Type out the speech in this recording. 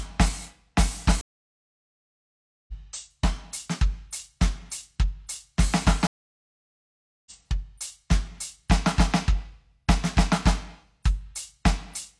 (no speech)